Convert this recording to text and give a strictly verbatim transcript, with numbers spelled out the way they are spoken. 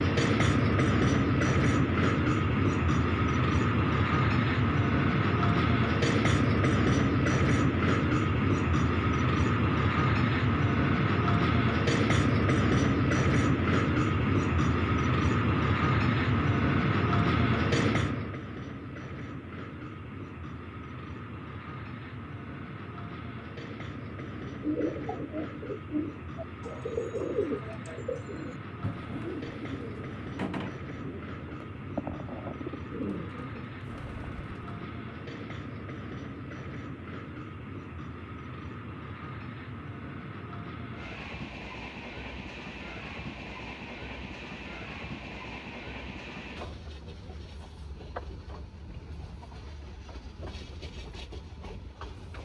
(no speech)